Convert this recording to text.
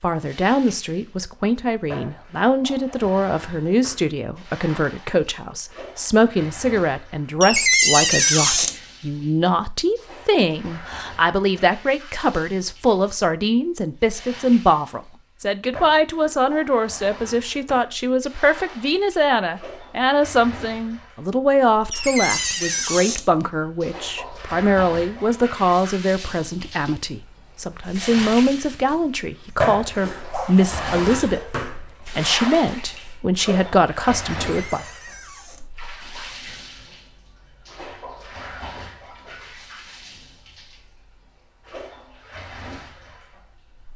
Farther down the street was quaint Irene, lounging at the door of her new studio, a converted coach house, smoking a cigarette and dressed like a jockey. "You naughty thing! I believe that great cupboard is full of sardines and biscuits and Bovril. Said good-bye to us on her doorstep as if she thought she was a perfect Venus Anna something." A little way off to the left was the great bunker which, primarily, was the cause of their present amity. Sometimes in moments of gallantry he called her Miss Elizabeth, and she meant, when she had got accustomed to it by